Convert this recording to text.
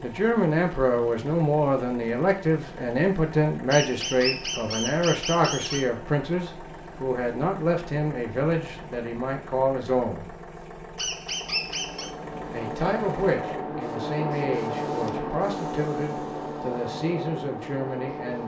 The German emperor was no more than the elective and impotent magistrate of an aristocracy of princes, who had not left him a village that he might call his own; a title which, in the same age, was prostituted to the Caesars of Germany and Gaul.